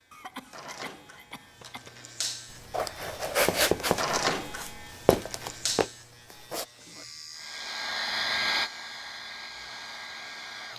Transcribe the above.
(no speech)